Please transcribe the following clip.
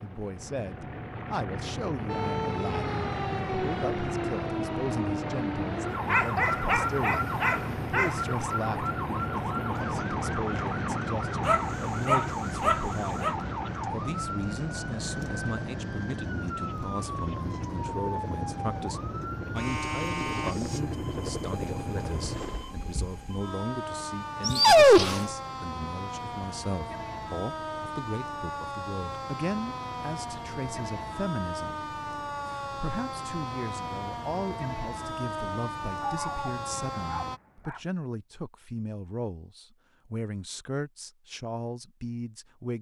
The boy said, "I will show you I am a lion," and pulled up his kilt, exposing his genitals and his posterior. Boys just laughed at me with indecent exposure and suggestion that no trees were provided. For these reasons, as soon as my age permitted me to pass from under the control of my instructors, I entirely abandoned the study of letters and resolved no longer to seek any other science than the knowledge of myself, or of the great book of the world. Again, as to traces of feminism. Perhaps 2 years ago, all impulse to give the love bite disappeared suddenly, but generally took female roles, wearing skirts, shawls, beads, wigs,